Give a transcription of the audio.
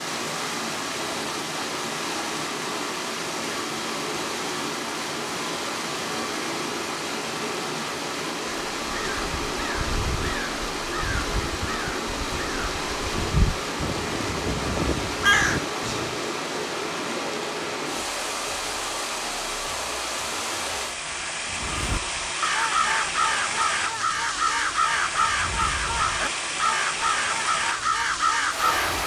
(no speech)